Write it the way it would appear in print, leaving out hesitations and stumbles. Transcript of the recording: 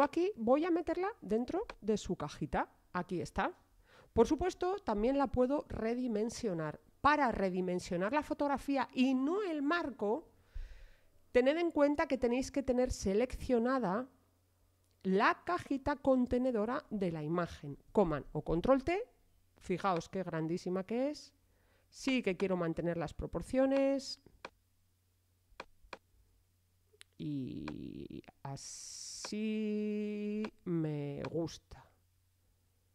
Aquí voy a meterla dentro de su cajita. Aquí está. Por supuesto, también la puedo redimensionar. Para redimensionar la fotografía y no el marco, tened en cuenta que tenéis que tener seleccionada la cajita contenedora de la imagen. Command o Control T. Fijaos qué grandísima que es. Sí que quiero mantener las proporciones. Y así me gusta.